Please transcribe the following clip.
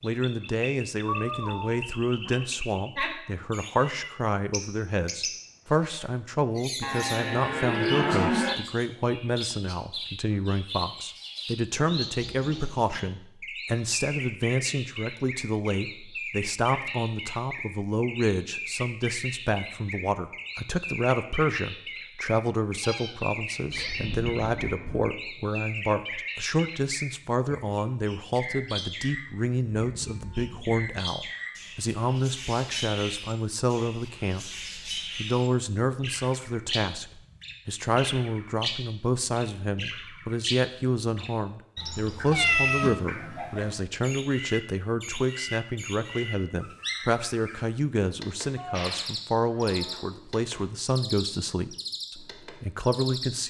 Later in the day, as they were making their way through a dense swamp, they heard a harsh cry over their heads. "First, I am troubled because I have not found Dorcos, the great white medicine owl," continued Running Fox. They determined to take every precaution, and instead of advancing directly to the lake, they stopped on the top of a low ridge some distance back from the water. "I took the route of Persia, traveled over several provinces, and then arrived at a port where I embarked. A short distance farther on, they were halted by the deep ringing notes of the big horned owl. As the ominous black shadows finally settled over the camp, the Delawares nerved themselves for their task. His tribesmen were dropping on both sides of him, but as yet he was unharmed. They were close upon the river, but as they turned to reach it, they heard twigs snapping directly ahead of them. Perhaps they were Cayugas or Senecas from far away toward the place where the sun goes to sleep, and cleverly concealed